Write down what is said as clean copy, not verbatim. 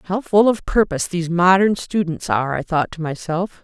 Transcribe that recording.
How full of purpose these modern students are, I thought to myself.